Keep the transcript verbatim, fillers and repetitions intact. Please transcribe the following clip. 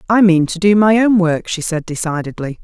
"I mean to do my own work," she said decidedly.